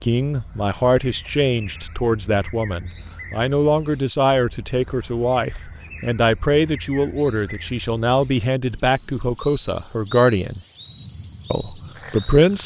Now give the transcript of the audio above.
King, my heart is changed towards that woman. I no longer desire to take her to wife, and I pray that you will order that she shall now be handed back to Hokosa, her guardian." The prince